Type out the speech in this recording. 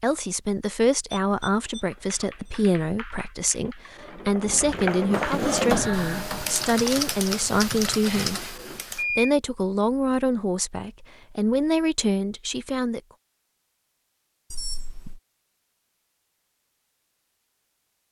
Elsie spent the first hour after breakfast at the piano, practicing, and the second in her papa's dressing room, studying and reciting to him. Then they took a long ride on horseback, and when they returned, she found that